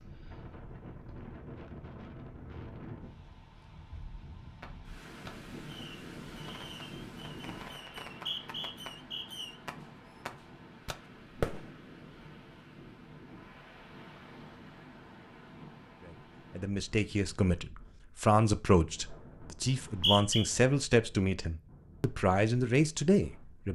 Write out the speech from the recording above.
The mistake he has committed. Franz approached, the chief advancing several steps to meet him. The prize in the race today.